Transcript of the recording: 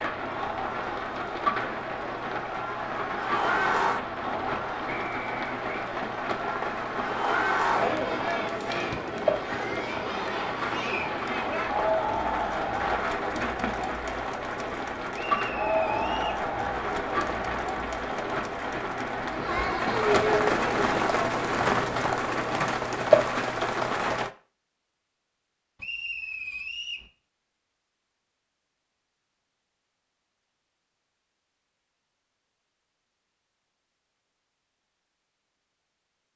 (no speech)